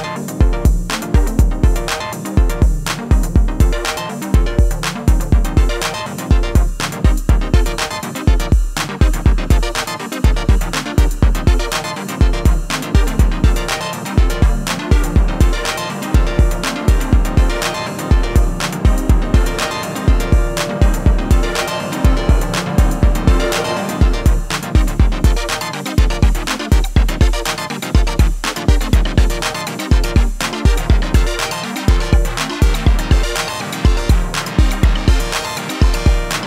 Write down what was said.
(no speech)